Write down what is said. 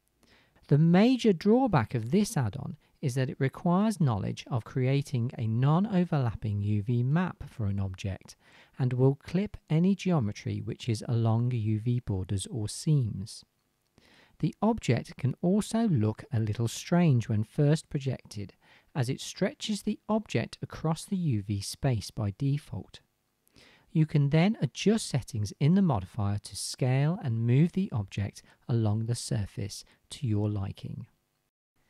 The major drawback of this add-on is that it requires knowledge of creating a non-overlapping UV map for an object and will clip any geometry which is along UV borders or seams. The object can also look a little strange when first projected, as it stretches the object across the UV space by default. You can then adjust settings in the modifier to scale and move the object along the surface to your liking.